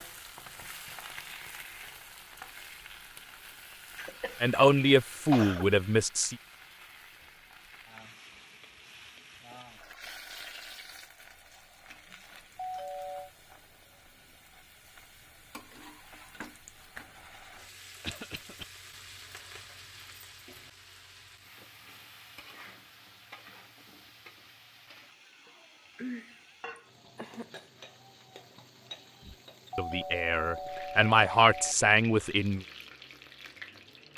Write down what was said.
And only a fool would have missed of the air, and my heart sang within me.